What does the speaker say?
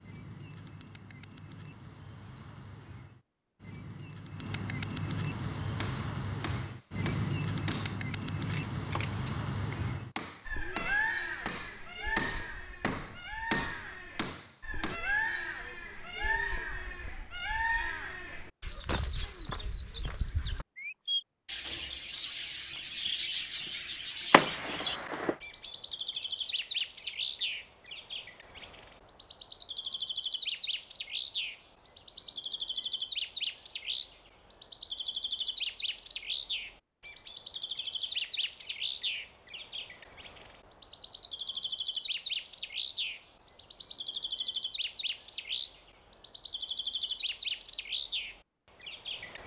(no speech)